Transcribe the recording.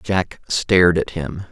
Jack stared at him.